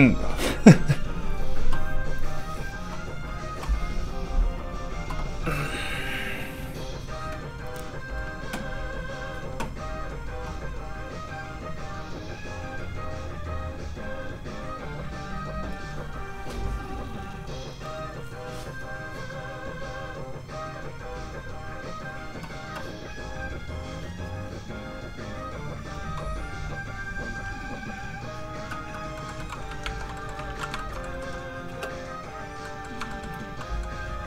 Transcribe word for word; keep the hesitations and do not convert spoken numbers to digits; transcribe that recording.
(no speech)